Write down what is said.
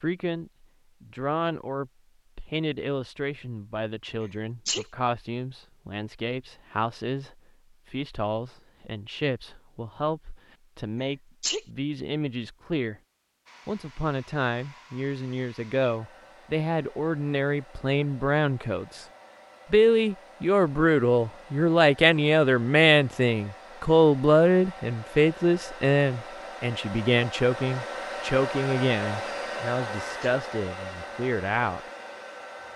frequent drawn or painted illustration by the children of costumes, landscapes, houses, feast halls, and ships will help to make these images clear. Once upon a time, years and years ago, they had ordinary plain brown coats. Billy, you're brutal. You're like any other man thing. Cold-blooded and faithless and she began choking again. I was disgusted and cleared out.